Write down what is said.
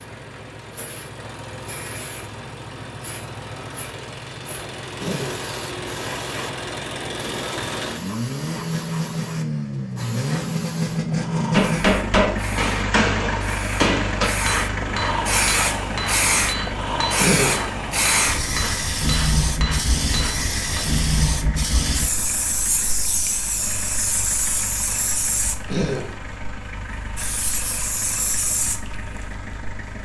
(no speech)